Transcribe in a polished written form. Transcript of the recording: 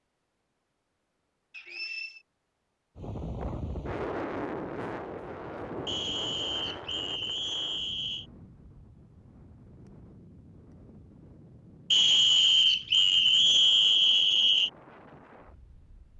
(no speech)